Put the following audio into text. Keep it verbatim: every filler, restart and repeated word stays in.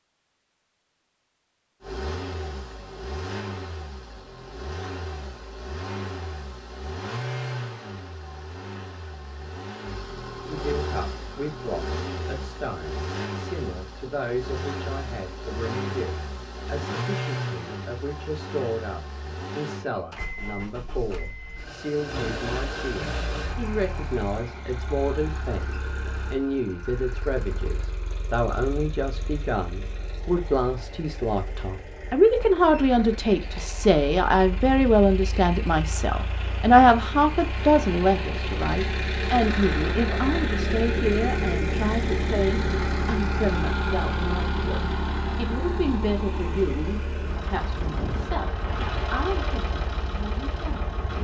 Give cup with drop of stone, similar to those of which I had the room gift, a sufficiency of which are stored up in cellar number four, sealed with my seal. He recognised its more defect, and knew that its ravages, though only just begun, would last his lifetime. I really can hardly undertake to say I very well understand it myself, and I have half a dozen letters to write, and really, if I were to stay here and try to explain, I very much doubt my could. It would have been better for you, perhaps for myself, I had